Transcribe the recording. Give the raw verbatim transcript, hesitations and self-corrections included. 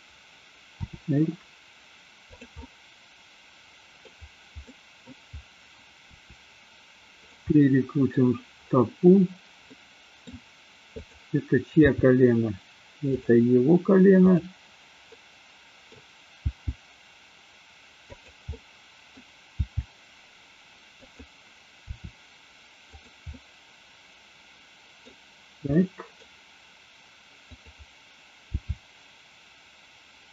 right? Перекрутим стопу. Это чье колено? Это его колено. Так.